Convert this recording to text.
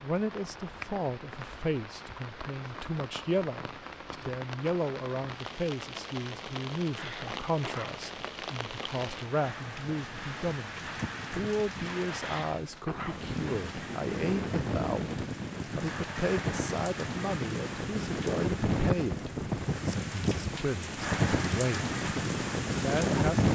When it is the fault of a face to contain too much yellow, then yellow around the face is used to remove it by contrast, and to cause the red and blue to be dominant. Poor dear's eyes could be cured, I ain't a doubt, but he could take a sight of money, and he's a going to pay it," said Mrs. Prince, turning away. Then Captain